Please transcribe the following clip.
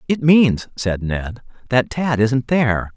"It means," said Ned, "that Tad isn't there.